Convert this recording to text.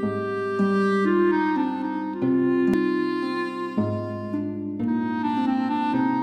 (no speech)